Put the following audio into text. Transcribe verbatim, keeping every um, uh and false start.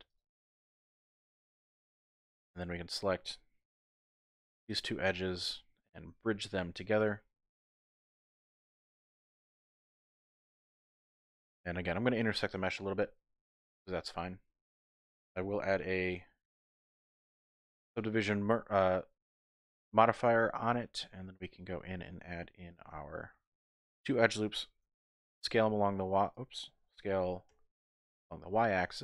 And then we can select these two edges and bridge them together. And again, I'm going to intersect the mesh a little bit, so that's fine. I will add a subdivision uh, modifier on it, and then we can go in and add in our two edge loops, scale them along the y, oops, scale on the y-axis.